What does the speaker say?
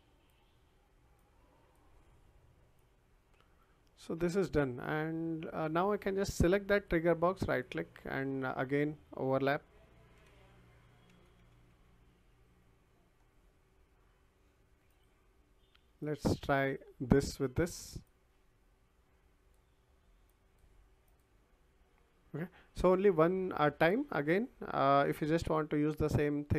So this is done, and now I can just select that trigger box, right click, and again overlap. Let's try this with this. Okay, so only one time again. If you just want to use the same thing